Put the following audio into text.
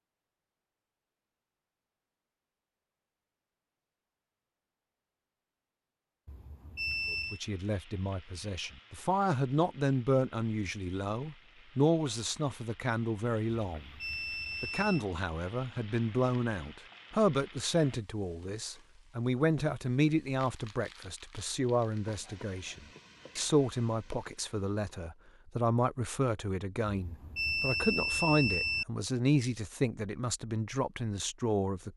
which he had left in my possession. The fire had not then burnt unusually low, nor was the snuff of the candle very long. The candle, however, had been blown out. Herbert assented to all this, and we went out immediately after breakfast to pursue our investigation. I sought in my pockets for the letter, that I might refer to it again, but I could not find it, and was uneasy to think that it must have been dropped in the straw of the